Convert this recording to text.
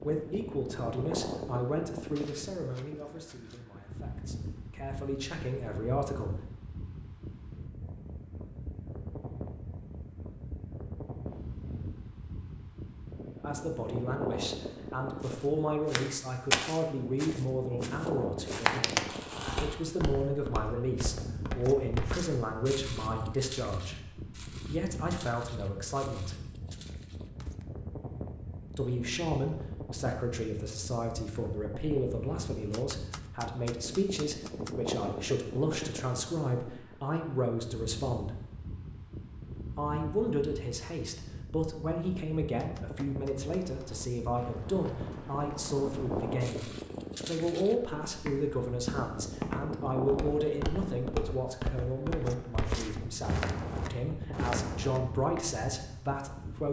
With equal tardiness, I went through the ceremony of receiving my effects, carefully checking every article. As the body languished, and before my release I could hardly read more than an hour or two a day, which was the morning of my release, or in prison language, my discharge. Yet I felt no excitement. W. Sharman, Secretary of the Society for the Repeal of the Blasphemy Laws, had made speeches, which I should blush to transcribe. I rose to respond. I wondered at his haste, but when he came again a few minutes later to see if I had done, I saw through the game. They will all pass through the Governor's hands, and I will order in nothing but what Colonel Milman might read himself, and him, as John Bright says, that